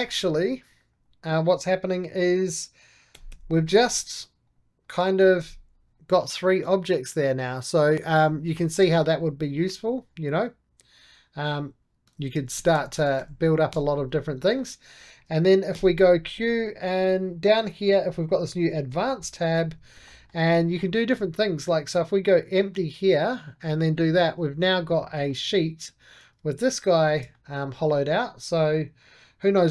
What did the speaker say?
Actually, what's happening is we've just kind of got 3 objects there now. So you can see how that would be useful, you know. You could start to build up a lot of different things. And then if we go Q and down here, if we've got this new advanced tab, and you can do different things. Like, so if we go empty here and then do that, we've now got a sheet with this guy hollowed out. So who knows